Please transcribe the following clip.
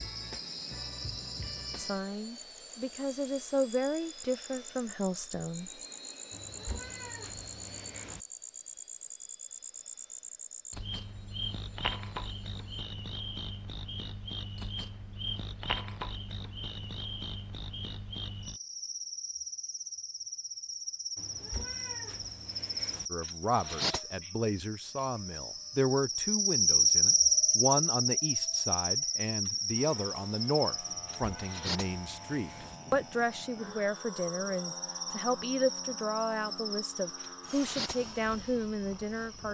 Time, because it is so very different from Hellstone. Of Roberts at Blazer's sawmill. There were 2 windows in it, one on the east side and the other on the north, fronting the main street. What dress she would wear for dinner, and to help Edith to draw out the list of who should take down whom in the dinner party.